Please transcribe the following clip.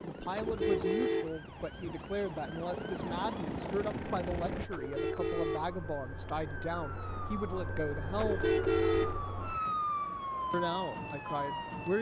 The pilot was neutral, but he declared that unless this madness, stirred up by the lechery of a couple of vagabonds, died down, he would let go the helm. "Where now?" I cried. "Where